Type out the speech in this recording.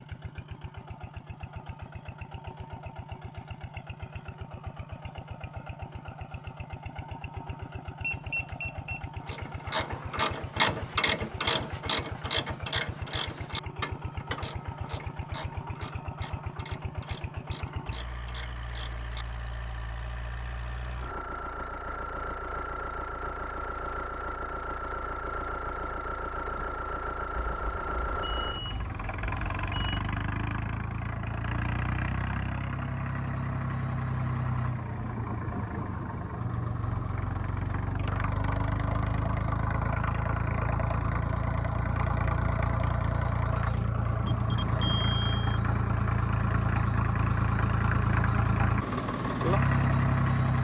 (no speech)